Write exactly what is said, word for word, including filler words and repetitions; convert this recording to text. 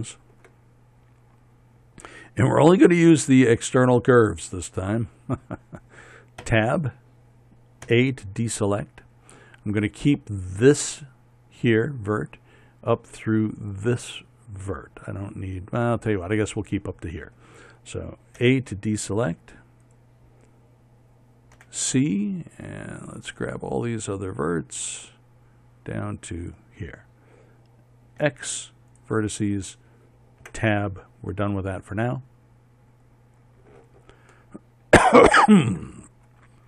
And we're only going to use the external curves this time. Tab, A to deselect. I'm going to keep this here, vert, up through this vert. I don't need, well, I'll tell you what, I guess we'll keep up to here. So A to deselect. C, and let's grab all these other verts down to here. X, vertices, tab, we're done with that for now.